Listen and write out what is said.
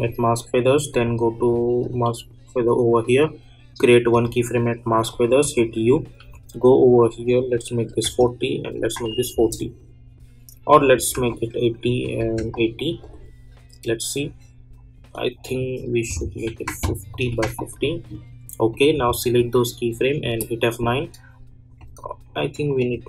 at mask feathers, then go to mask feather over here, create one keyframe at mask feathers, hit U, go over here, let's make this 40 and let's make this 40, or let's make it 80 and 80. Let's see, I think we should make it 50 by 50. Okay, now select those keyframe and hit F9. I think we need